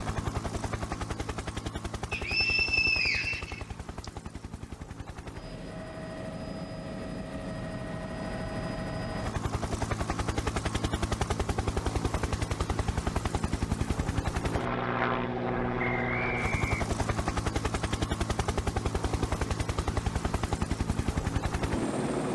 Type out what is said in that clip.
(no speech)